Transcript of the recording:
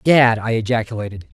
"Dad," I ejaculated,